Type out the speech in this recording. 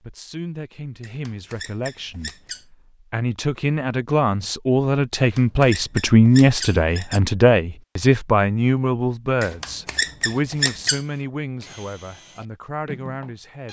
But soon there came to him his recollection, and he took in at a glance all that had taken place between yesterday and today, as if by innumerable birds. The whizzing of so many wings, however, and the crowding around his head